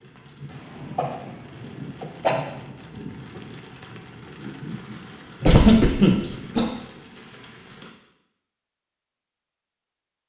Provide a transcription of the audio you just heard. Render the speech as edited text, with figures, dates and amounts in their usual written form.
(no speech)